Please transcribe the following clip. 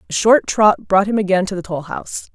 A short trot brought him again to the toll house.